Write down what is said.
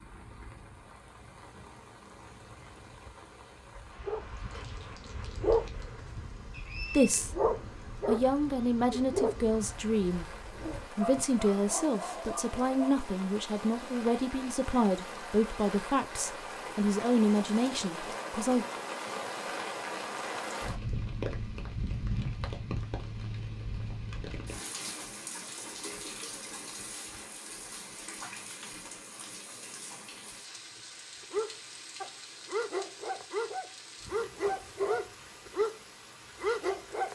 This, a young and imaginative girl's dream, convincing to herself but supplying nothing which had not already been supplied both by the facts and his own imagination, as I...